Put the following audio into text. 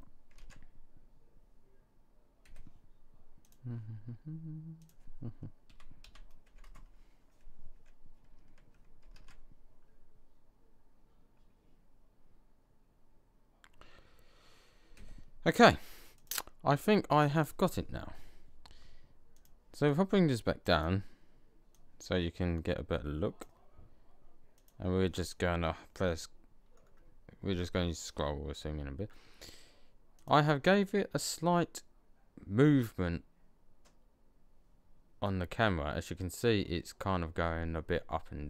Okay, I think I have got it now. So if I bring this back down, so you can get a better look, and we're just going to press, we're just going to scroll, we'll zoom in a bit. I have gave it a slight movement on the camera. As you can see, it's kind of going a bit up and